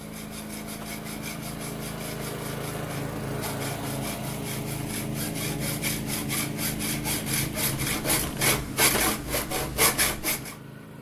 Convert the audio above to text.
(no speech)